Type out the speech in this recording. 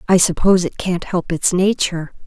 I suppose it can't help its nature.